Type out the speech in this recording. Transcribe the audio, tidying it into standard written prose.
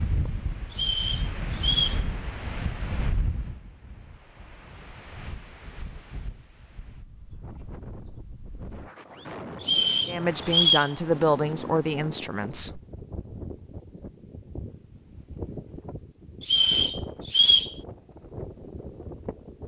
Damage being done to the buildings or the instruments.